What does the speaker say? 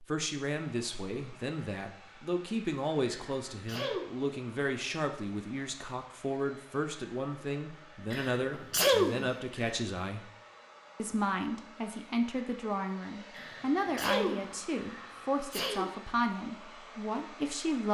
First she ran this way, then that, though keeping always close to him, looking very sharply with ears cocked forward, first at one thing, then another, and then up to catch his eye. His mind, as he entered the drawing room. Another idea, too, forced itself upon him. What if she loved